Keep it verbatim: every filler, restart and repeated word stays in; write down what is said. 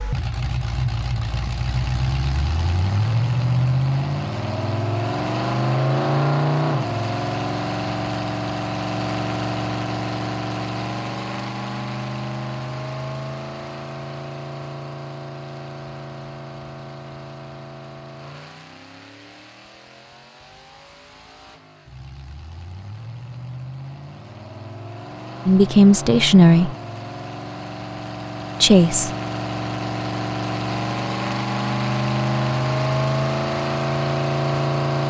and became stationary. Chase.